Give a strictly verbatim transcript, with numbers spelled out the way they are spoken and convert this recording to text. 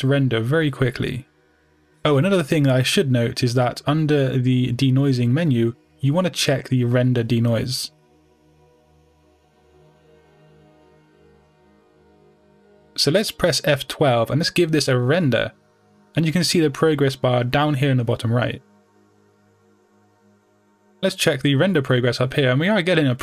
render very quickly. Oh, another thing that I should note is that under the denoising menu, you want to check the render denoise. So let's press F twelve and let's give this a render. And you can see the progress bar down here in the bottom right. Let's check the render progress up here, and we are getting a